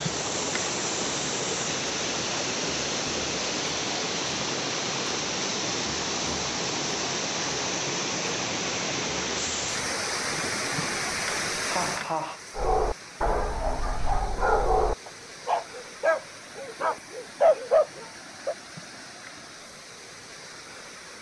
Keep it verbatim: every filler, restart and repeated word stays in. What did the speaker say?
(no speech)